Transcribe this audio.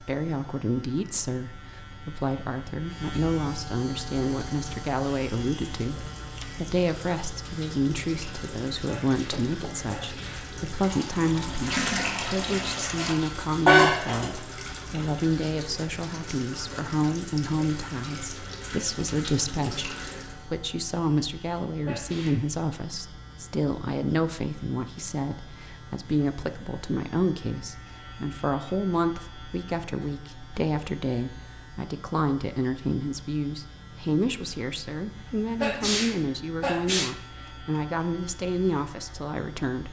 "Very awkward indeed, sir," replied Arthur, at no loss to understand what Mr. Galloway alluded to. A day of rest, it is in truth to those who have learnt to make it such, a pleasant time of peace, a privileged season of commonwealth wealth, a loving day of social happiness for home and home ties. This was the dispatch which you saw Mr. Galloway receive in his office. Still, I had no faith in what he said, as being applicable to my own case, and for a whole month, week after week, day after day, I declined to entertain his views. "Hamish was here, sir. You had him come in as you were going out, and I got him to stay in the office till I returned.